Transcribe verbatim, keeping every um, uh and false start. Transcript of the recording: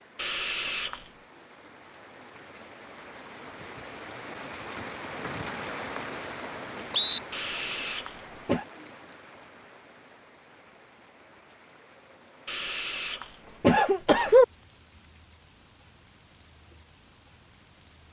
(no speech)